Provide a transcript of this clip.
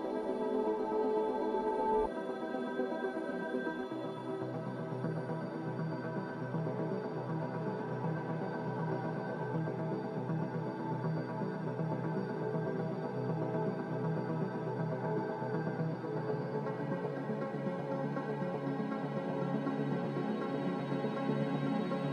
(no speech)